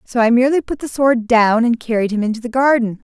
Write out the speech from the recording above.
So I merely put the sword down and carried him into the garden.